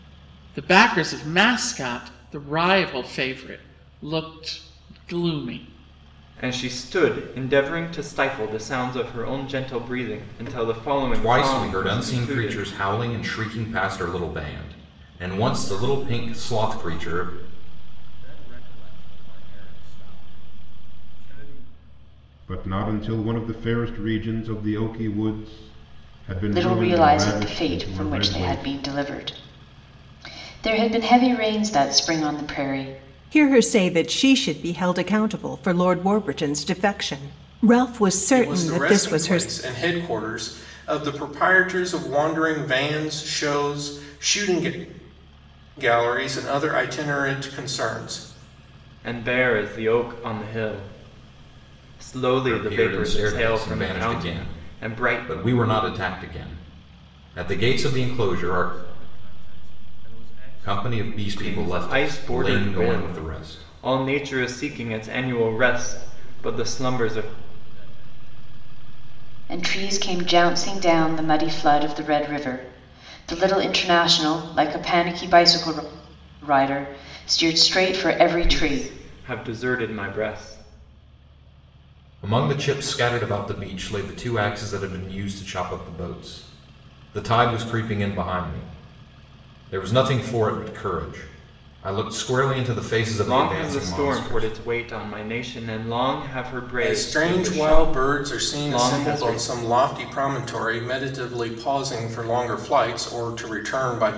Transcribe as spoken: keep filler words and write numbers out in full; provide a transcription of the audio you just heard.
The backers of Mascot, the rival favorite, looked gloomy. And she stood, endeavoring to stifle the sounds of her own gentle breathing until the following Twice we heard unseen included. creatures howling and shrieking past our little band, and once the little pink sloth creature But not until one of the fairest regions of the Oaky Woods had been little realizing the fate from which they had been delivered. There had been heavy rains that spring on the prairie. Hear her say that she should be held accountable for Lord Warburton's defection. Ralph was certain was that this was her and headquarters of the proprietors of wandering vans, shows, shooting ga galleries, and other itinerant concerns. And there is the oak on the hill. Slowly the vapors exhaled from the mountain, again, and bright. But we were not attacked again. At the gates of the enclosure, our company of beast people left ice bordered going with the rest. All nature is seeking its annual rest, but the slumbers of and trees came jouncing down the muddy flood of the Red River. The little International, like a panicky bicycle rider, steered straight for every tree. Have deserted my breast. Among the chips scattered about the beach lay the two axes that had been used to chop up the boats. The tide was creeping in behind me. There was nothing for it but courage. I looked squarely into the faces of the advancing monsters. Long has the storm poured its weight on my nation, and long have her braves... As strange wild birds are seen assembled on some lofty promontory, meditatively pausing for longer flights or to return by